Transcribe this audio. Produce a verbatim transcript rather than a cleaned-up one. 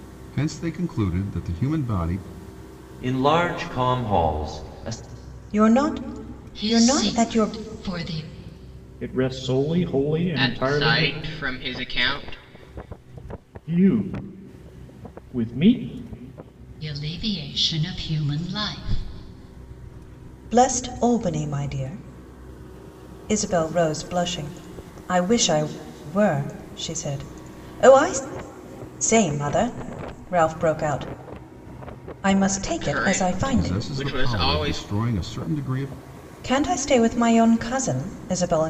Hence they concluded that the human body... In large calm halls... You're not... You're not that you're... For the... It rests solely, wholly, and At entirely... sight from his account. You... With me? The alleviation of human life. Blessed Albany, my dear. Isabel rose, blushing. I wish I were, she said. Oh, I say, Mother, Ralph broke out. I must take it as I find it. Which was always destroying a certain degree of... Can't I stay with my own cousin, Isabel